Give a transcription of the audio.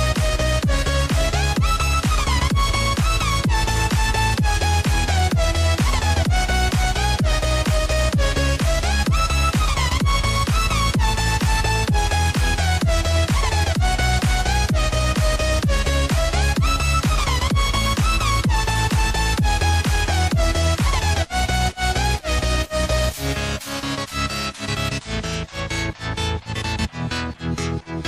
(no speech)